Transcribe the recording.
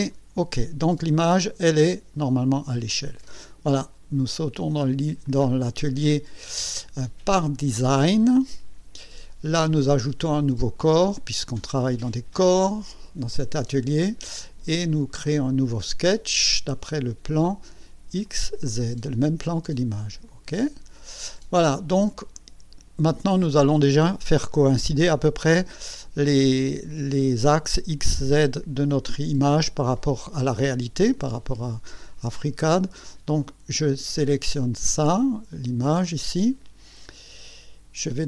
OK, donc l'image, elle est normalement à l'échelle. Voilà, nous sautons dans l'atelier par design. Là, nous ajoutons un nouveau corps, puisqu'on travaille dans des corps dans cet atelier, et nous créons un nouveau sketch d'après le plan XZ, le même plan que l'image. OK. Voilà, donc maintenant nous allons déjà faire coïncider à peu près les axes XZ de notre image par rapport à la réalité, par rapport à FreeCAD. Donc je sélectionne ça, l'image ici. Je vais